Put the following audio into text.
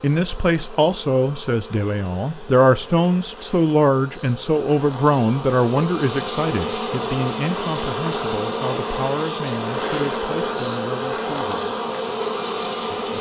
In this place also, says De Leon, there are stones so large and so overgrown that our wonder is excited, it being incomprehensible how the power of man could have placed them where they